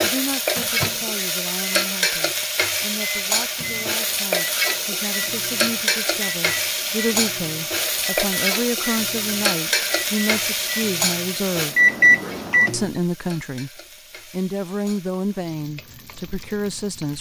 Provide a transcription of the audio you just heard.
Do not cease to tell you that I am unhappy, and that the watch of the last night has not assisted me to discover, Ludovico, upon every occurrence of the night, you must excuse my reserve. In the country, endeavoring, though in vain, to procure assistance